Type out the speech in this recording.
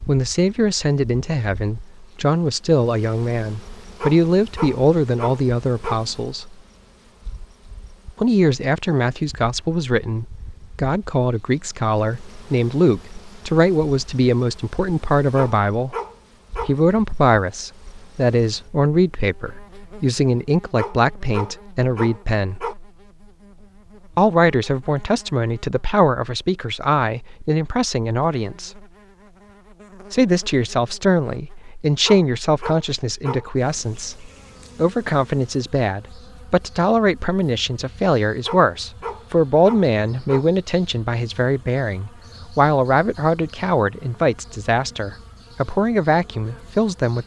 When the Savior ascended into heaven, John was still a young man, but he lived to be older than all the other apostles. 20 years after Matthew's Gospel was written, God called a Greek scholar named Luke to write what was to be a most important part of our Bible. He wrote on papyrus, that is, on reed paper, using an ink like black paint and a reed pen. All writers have borne testimony to the power of a speaker's eye in impressing an audience. Say this to yourself sternly, and shame your self-consciousness into quiescence. Overconfidence is bad, but to tolerate premonitions of failure is worse, for a bold man may win attention by his very bearing, while a rabbit-hearted coward invites disaster. A pouring vacuum fills them with